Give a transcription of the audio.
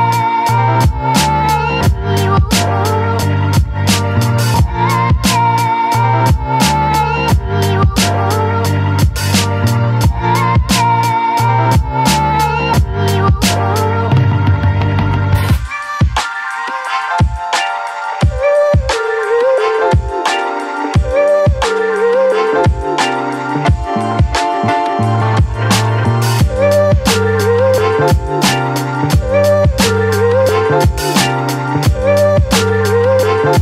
(no speech)